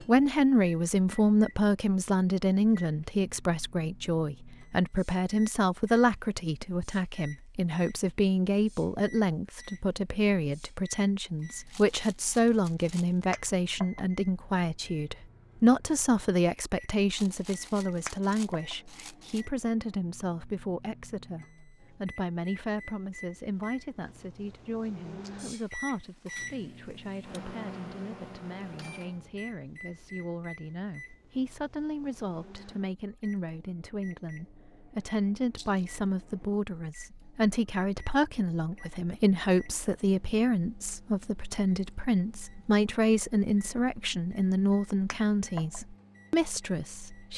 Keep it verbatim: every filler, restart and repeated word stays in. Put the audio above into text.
When Henry was informed that Perkins landed in England, he expressed great joy and prepared himself with alacrity to attack him, in hopes of being able at length to put a period to pretensions which had so long given him vexation and inquietude. Not to suffer the expectations of his followers to languish, he presented himself before Exeter, and by many fair promises invited that city to join him. It was a part of the speech which I had prepared and delivered to Mary and Jane's hearing, as you already know. He suddenly resolved to make an inroad into England, attended by some of the borderers, and he carried Perkin along with him in hopes that the appearance of the pretended prince might raise an insurrection in the northern counties. Mistress,